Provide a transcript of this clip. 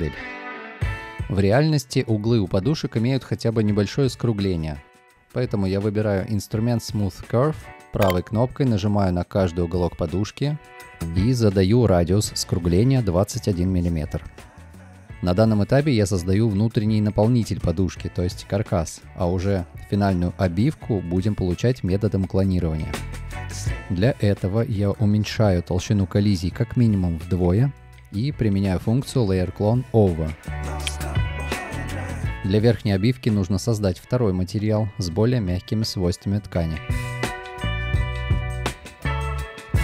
В реальности углы у подушек имеют хотя бы небольшое скругление, поэтому я выбираю инструмент Smooth Curve, правой кнопкой нажимаю на каждый уголок подушки и задаю радиус скругления 21 мм. На данном этапе я создаю внутренний наполнитель подушки, то есть каркас, а уже финальную обивку будем получать методом клонирования. Для этого я уменьшаю толщину коллизий как минимум вдвое и применяю функцию Layer Clone Over. Для верхней обивки нужно создать второй материал с более мягкими свойствами ткани.